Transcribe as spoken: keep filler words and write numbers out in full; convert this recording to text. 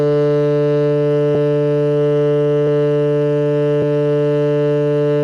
(no speech)